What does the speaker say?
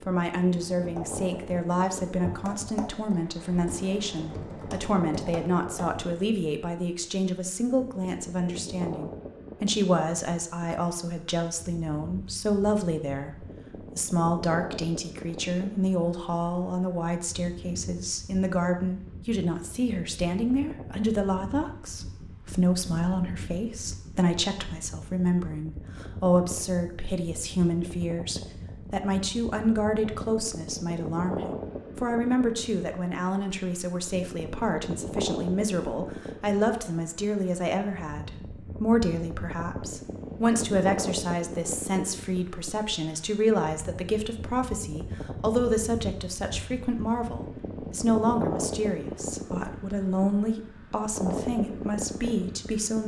For my undeserving sake, their lives had been a constant torment of renunciation, a torment they had not sought to alleviate by the exchange of a single glance of understanding. And she was, as I also had jealously known, so lovely there, the small, dark, dainty creature, in the old hall, on the wide staircases, in the garden. You did not see her standing there, under the lilacs, with no smile on her face? Then I checked myself, remembering, oh, absurd, piteous human fears, that my too unguarded closeness might alarm him. For I remember, too, that when Alan and Teresa were safely apart and sufficiently miserable, I loved them as dearly as I ever had. More dearly, perhaps. Once to have exercised this sense-freed perception is to realize that the gift of prophecy, although the subject of such frequent marvel, is no longer mysterious. What a lonely, awesome thing it must be to be so